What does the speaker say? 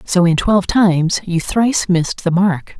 So in 12 times, you thrice missed the mark.